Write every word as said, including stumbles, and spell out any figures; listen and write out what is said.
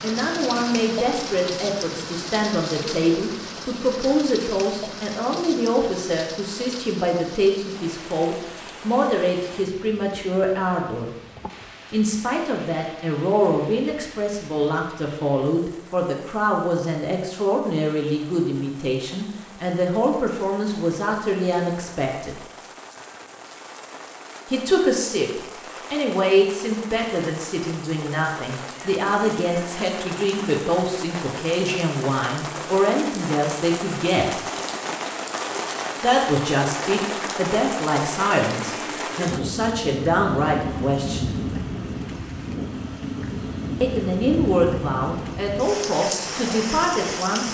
Another made desperate efforts to stand on the table, to propose a toast, and only the officer, who seized him by the tapes of his coat, moderated his premature ardor. In spite of that, a roar of inexpressible laughter followed, for the crowd was an extraordinarily good imitation, and the whole performance was utterly unexpected. He took a sip. Anyway, it seemed better than sitting doing nothing. The other guests had to drink the toast in Caucasian wine or anything else they could get. That was just it, a death-like silence, and to such a downright question. Taken an inward vow, at all costs, to depart at once